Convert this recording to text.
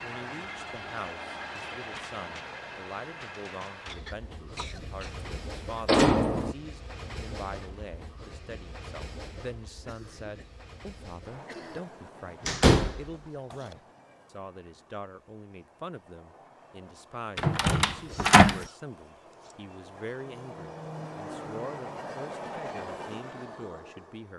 When he reached the house, his little son, delighted to hold on to the benches and imparted to his father, seized him by the leg to steady himself. Then his son said, "Oh, father, don't be frightened. It'll be all right." Saw that his daughter only made fun of them and despised all the suitors who were assembled. He was very angry and swore that the first beggar who came to the door should be her